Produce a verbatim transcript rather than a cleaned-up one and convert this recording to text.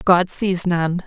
God sees none.